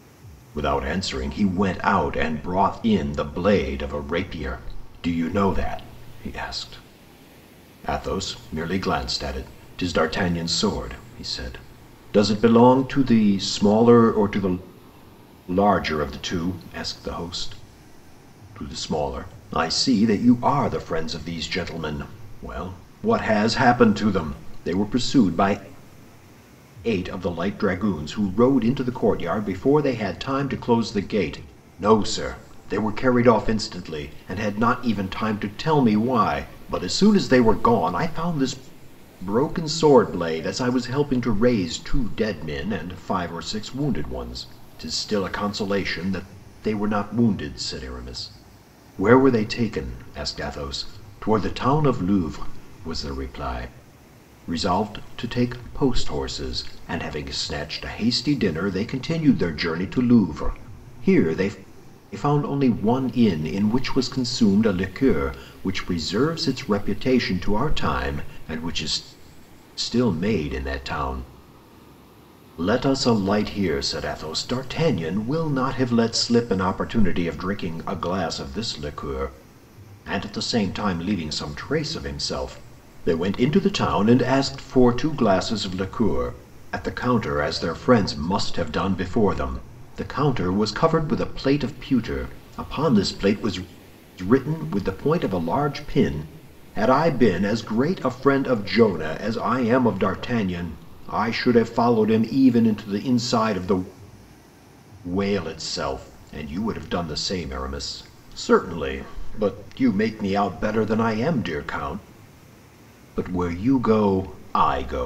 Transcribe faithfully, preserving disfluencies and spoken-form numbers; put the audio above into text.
Without answering, he went out and brought in the blade of a rapier. "Do you know that?" he asked. Athos merely glanced at it. "'Tis D'Artagnan's sword," he said. "Does it belong to the smaller or to the larger of the two?" asked the host. "To the smaller." "I see that you are the friends of these gentlemen. Well, what has happened to them?" "They were pursued by eight of the light dragoons, who rode into the courtyard before they had time to close the gate." "No, sir, they were carried off instantly, and had not even time to tell me why. But as soon as they were gone, I found this broken sword blade as I was helping to raise two dead men and five or six wounded ones." "'Tis still a consolation that they were not wounded," said Aramis. "Where were they taken?" asked Athos. "Toward the town of Louvres," was the reply. Resolved to take post horses, and having snatched a hasty dinner, they continued their journey to Louvres. Here they They found only one inn in which was consumed a liqueur which preserves its reputation to our time, and which is still made in that town. "Let us alight here," said Athos. "D'Artagnan will not have let slip an opportunity of drinking a glass of this liqueur, and at the same time leaving some trace of himself." They went into the town and asked for two glasses of liqueur at the counter, as their friends must have done before them. The counter was covered with a plate of pewter. Upon this plate was written with the point of a large pin, "Had I been as great a friend of Jonah as I am of D'Artagnan, I should have followed him even into the inside of the whale itself." "And you would have done the same, Aramis." "Certainly, but you make me out better than I am, dear Count. But where you go, I go."